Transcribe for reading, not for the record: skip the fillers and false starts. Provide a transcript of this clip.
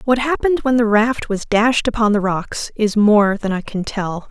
What happened when the raft was dashed upon the rocks is more than I can tell.